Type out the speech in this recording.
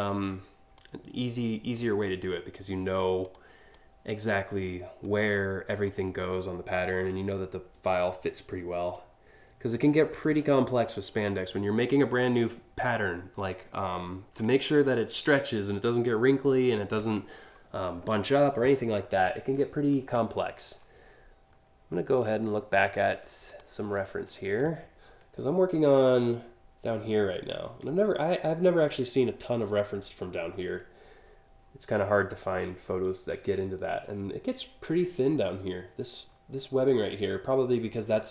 an easier way to do it, because you know exactly where everything goes on the pattern, and you know that the file fits pretty well. Because it can get pretty complex with spandex when you're making a brand new pattern, like to make sure that it stretches and it doesn't get wrinkly and it doesn't bunch up or anything like that. It can get pretty complex. I'm gonna go ahead and look back at some reference here, because I'm working on down here right now, and I've never actually seen a ton of reference from down here. It's kind of hard to find photos that get into that, and it gets pretty thin down here. This webbing right here, probably because that's